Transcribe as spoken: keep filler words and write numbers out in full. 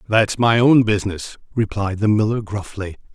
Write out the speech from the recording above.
"That's my own business," replied the miller gruffly.